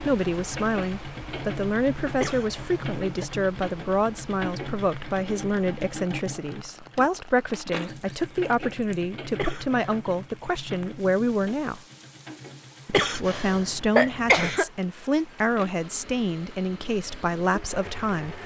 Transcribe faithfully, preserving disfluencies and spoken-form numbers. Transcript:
Nobody was smiling, but the learned Professor was frequently disturbed by the broad smiles provoked by his learned eccentricities. Whilst breakfasting, I took the opportunity to put to my uncle the question where we were now. Were found stone hatchets and flint arrowheads stained and encased by lapse of time,